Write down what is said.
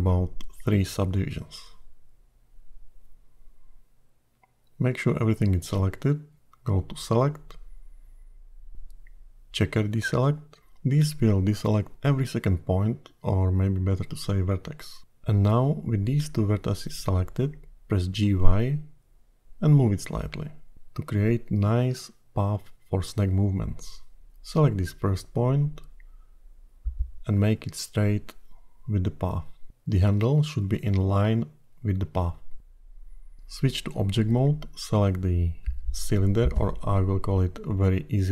about 3 subdivisions. Make sure everything is selected. Go to select, checker deselect. This will deselect every second point, or maybe better to say vertex. And now with these 2 vertices selected, press GY and move it slightly to create nice path for snag movements. Select this first point and make it straight with the path. The handle should be in line with the path. Switch to object mode, select the cylinder, or I will call it very easy